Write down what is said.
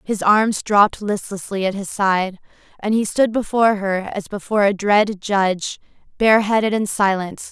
His arms dropped listlessly at his side, and he stood before her as before a dread judge, bareheaded and silent,